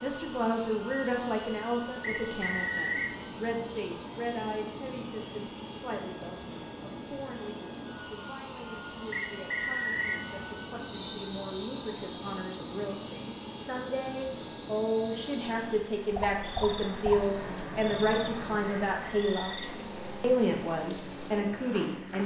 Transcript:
Mr. Glouser reared up like an elephant with a camel's neck, red-faced, red-eyed, heavy-fisted, slightly belching, a born leader who finally intended to be a congressman but deflected to the more lucrative honors of real estate. Someday, oh, she'd have to take him back to open fields and the right to climb without hay locks. Alien was, and a cootie, and